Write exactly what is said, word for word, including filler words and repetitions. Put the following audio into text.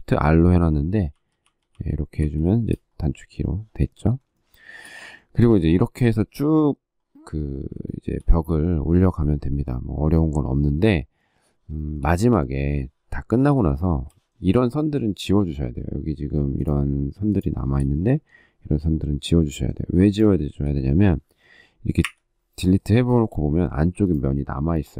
Shift R로 해놨는데 이렇게 해주면 이제 단축키로 됐죠. 그리고 이제 이렇게 해서 쭉 그 이제 벽을 올려가면 됩니다. 뭐 어려운 건 없는데 음 마지막에 다 끝나고 나서 이런 선들은 지워주셔야 돼요. 여기 지금 이런 선들이 남아있는데 이런 선들은 지워주셔야 돼요. 왜 지워야 되냐면 이렇게 딜리트 해보고 보면 안쪽에 면이 남아있어요.